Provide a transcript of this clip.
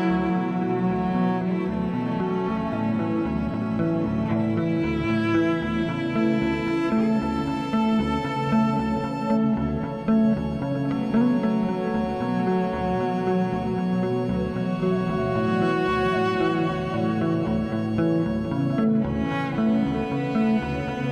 (no speech)